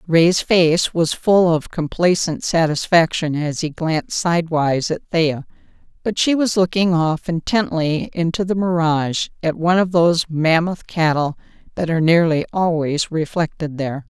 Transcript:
Ray's face was full of complacent satisfaction as he glanced sidewise at Thea, but she was looking off intently into the mirage at one of those mammoth cattle that are nearly always reflected there.